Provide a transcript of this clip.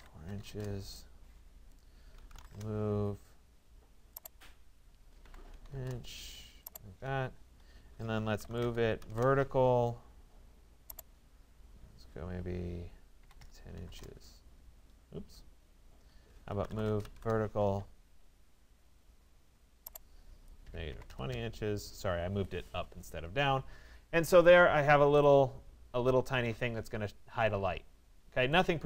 4 inches. Move. Inch. Like that. And then let's move it vertical. Let's go maybe 10 inches. Oops. How about move vertical -20 inches. Sorry, I moved it up instead of down. And so there I have a little tiny thing that's going to hide a light. Okay, nothing